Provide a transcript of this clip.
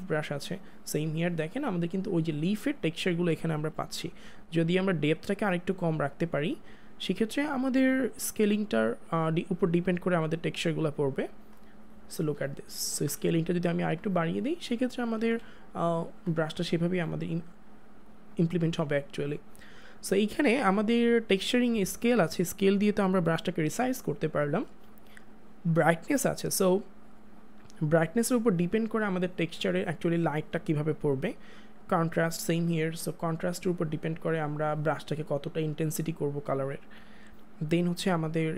brush আছে same here দেখেন আমাদের কিন্তু ওই যে লিফের টেক্সচারগুলো এখানে আমরা পাচ্ছি যদি আমরা ডেপথটাকে আরেকটু কম রাখতে পারি সেক্ষেত্রে আমাদের স্কেলিংটার উপর ডিপেন্ড করে আমাদের টেক্সচারগুলো পড়বে so look at this so স্কেলিংটা যদি আমি আরেকটু বাড়িয়ে দিই সেক্ষেত্রে আমাদের ব্রাশটা সেভাবেই আমাদের ইমপ্লিমেন্ট হবে অ্যাকচুয়ালি সো এইখানে আমাদের টেক্সচারিং স্কেল আছে স্কেল দিয়ে তো আমরা ব্রাশটাকে রিসাইজ করতে পারলাম ব্রাইটনেস আছে সো ব্রাইটনেসের উপর ডিপেন্ড করে আমাদের টেক্সচারে অ্যাকচুয়ালি লাইটটা কীভাবে পড়বে কন্ট্রাস্ট সেম হিয়ার সো কন্ট্রাস্টের উপর ডিপেন্ড করে আমরা ব্রাশটাকে কতটা ইন্টেন্সিটি করব কালারের দেন হচ্ছে আমাদের